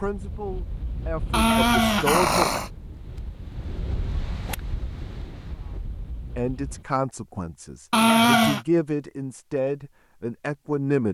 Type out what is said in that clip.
principle effort of historical and its consequences, and to give it instead an equanimity